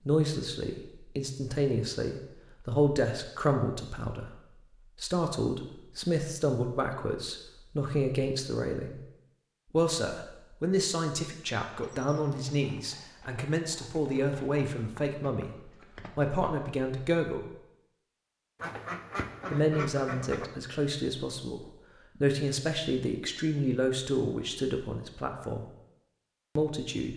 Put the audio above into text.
Noiselessly, instantaneously, the whole desk crumbled to powder. Startled, Smith stumbled backwards, knocking against the railing. "Well, sir, when this scientific chap got down on his knees and commenced to pull the earth away from the fake mummy, my partner began to gurgle." The men examined it as closely as possible, noting especially the extremely low stool which stood upon its platform. A multitude